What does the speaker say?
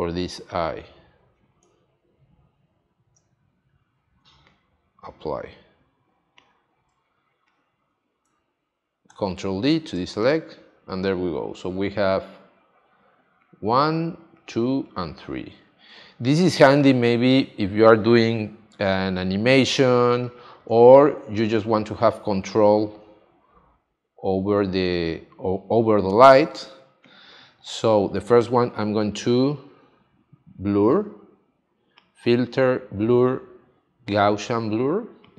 for this eye. Apply. Ctrl D to deselect, and there we go. So we have 1, 2, and 3. This is handy maybe if you are doing an animation or you just want to have control over the light. So the first one, I'm going to blur, filter, blur, Gaussian blur.